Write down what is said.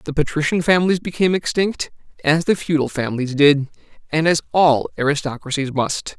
The patrician families became extinct, as the feudal families did, and as all aristocracies must.